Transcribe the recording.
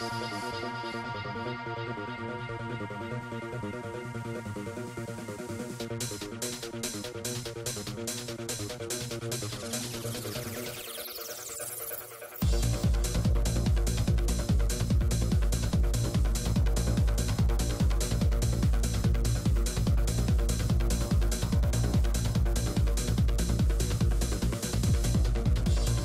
(no speech)